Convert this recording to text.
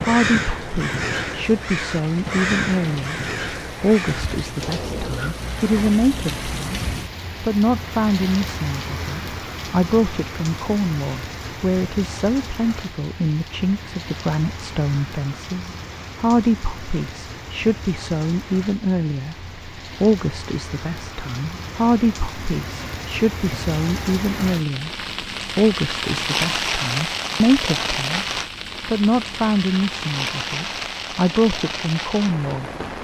Hardy poppy should be sown even earlier. August is the best time. It is a native plant, but not found in this neighbourhood. I brought it from Cornwall, where it is so plentiful in the chinks of the granite stone fences. Hardy poppies should be sown even earlier. August is the best time. Hardy poppies should be sown even earlier. August is the best time. Native plant, but not found in this neighbourhood. I brought it from Cornwall,